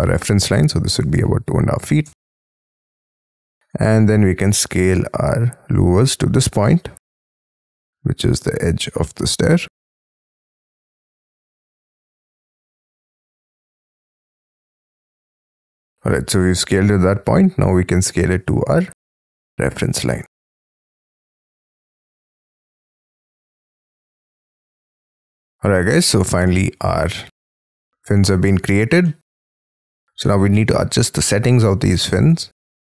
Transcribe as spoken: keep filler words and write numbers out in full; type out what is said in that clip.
a reference line. So this would be about two and a half feet. And then we can scale our louvers to this point, which is the edge of the stair. Alright, so we've scaled to that point. Now we can scale it to our reference line. Alright guys, so finally our fins have been created. So now we need to adjust the settings of these fins.